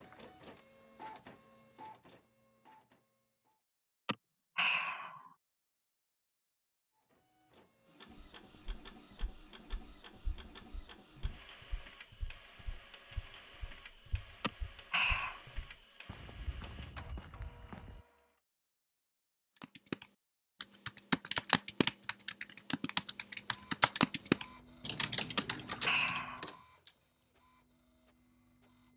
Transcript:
(no speech)